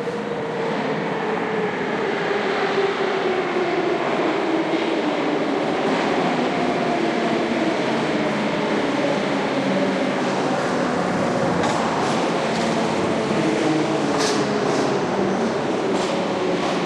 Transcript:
(no speech)